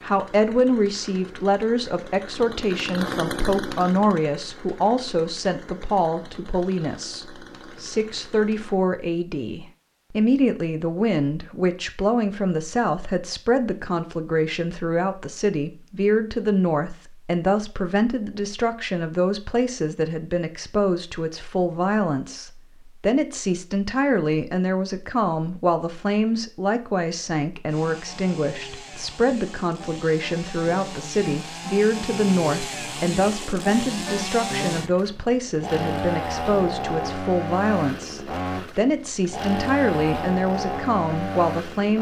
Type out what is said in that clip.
how Edwin received letters of exhortation from Pope Honorius, who also sent the pall to Paulinus. 634 AD. Immediately the wind, which, blowing from the south, had spread the conflagration throughout the city, veered to the north, and thus prevented the destruction of those places that had been exposed to its full violence. Then it ceased entirely, and there was a calm, while the flames likewise sank and were extinguished. Spread the conflagration throughout the city, veered to the north, and thus prevented the destruction of those places that had been exposed to its full violence. Then it ceased entirely, and there was a calm, while the flames